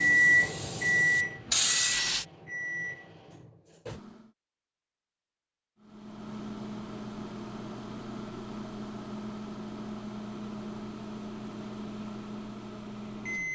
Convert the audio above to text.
(no speech)